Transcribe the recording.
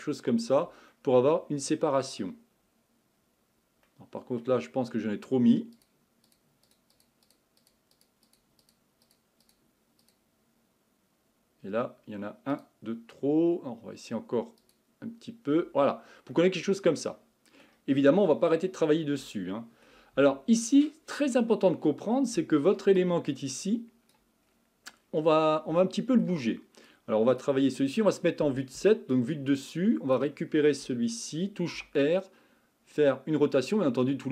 chose comme ça, pour avoir une séparation. Alors, par contre, là, je pense que j'en ai trop mis. Et là, il y en a un de trop. Alors, on va essayer encore un petit peu. Voilà, pour qu'on ait quelque chose comme ça. Évidemment, on ne va pas arrêter de travailler dessus, hein. Alors ici, très important de comprendre, c'est que votre élément qui est ici, on va un petit peu le bouger. Alors on va travailler celui-ci, on va se mettre en vue de 7, donc vue de dessus, on va récupérer celui-ci, touche R, faire une rotation, bien entendu tous